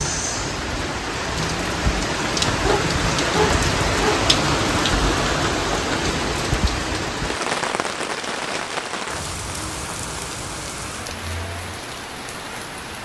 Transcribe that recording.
(no speech)